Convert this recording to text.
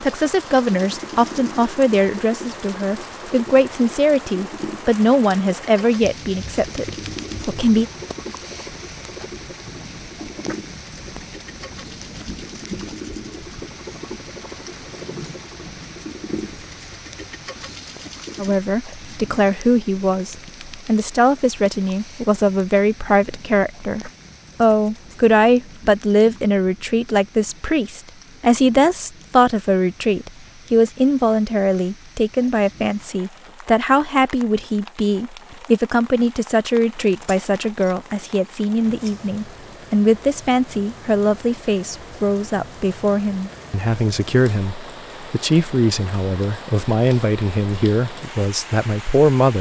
Successive governors often offer their addresses to her with great sincerity, but no one has ever yet been accepted. What can be... however, declare who he was, and the style of his retinue was of a very private character. Oh, could I but live in a retreat like this priest! As he thus thought of a retreat, he was involuntarily taken by a fancy that how happy would he be if accompanied to such a retreat by such a girl as he had seen in the evening, and with this fancy her lovely face rose up before him. And having secured him, the chief reason, however, of my inviting him here was that my poor mother